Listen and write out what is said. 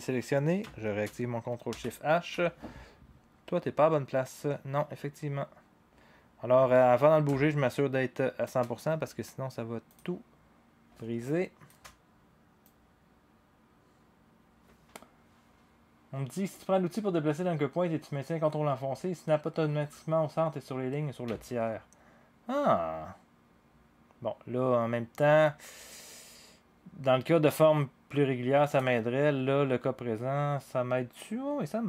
sélectionné. Je réactive mon CTRL-SHIFT-H. Toi, t'es pas à bonne place. Non, effectivement. Alors, avant de le bouger, je m'assure d'être à 100% parce que sinon, ça va tout briser. On me dit, si tu prends l'outil pour déplacer l'anchor-point et tu maintiens le contrôle enfoncé, il snap automatiquement au centre et sur les lignes et sur le tiers. Ah! Bon, là, en même temps, dans le cas de forme plus régulière, ça m'aiderait. Là, le cas présent, ça m'aide-tu? Oh, et ça